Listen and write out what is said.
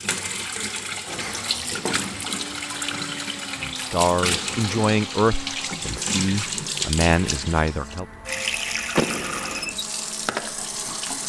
Stars enjoying earth and sea. A man is neither helpless.